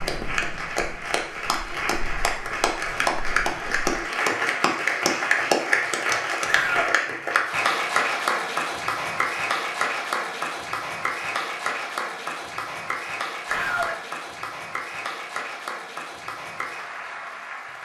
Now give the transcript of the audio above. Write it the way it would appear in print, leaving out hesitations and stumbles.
(no speech)